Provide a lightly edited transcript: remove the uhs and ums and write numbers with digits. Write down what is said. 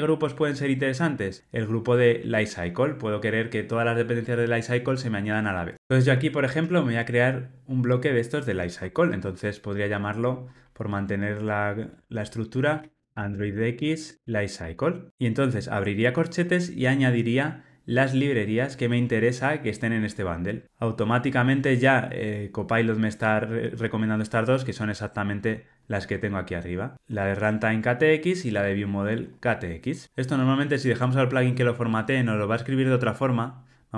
¿Qué grupos pueden ser interesantes? El grupo de Lifecycle. Puedo querer que todas las dependencias de Lifecycle se me añadan a la vez. Entonces yo aquí, por ejemplo, me voy a crear un bloque de estos de Lifecycle. Entonces podría llamarlo, por mantener la estructura, AndroidX Lifecycle. Y entonces abriría corchetes y añadiría las librerías que me interesa que estén en este bundle. Automáticamente ya Copilot me está recomendando estas dos, que son exactamente las que tengo aquí arriba. La de Runtime KTX y la de ViewModel KTX. Esto normalmente, si dejamos al plugin que lo formatee, nos lo va a escribir de otra forma.